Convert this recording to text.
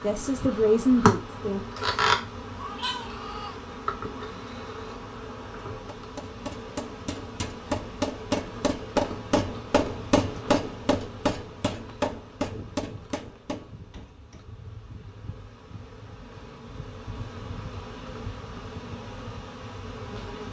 This is the Brazen Gate here.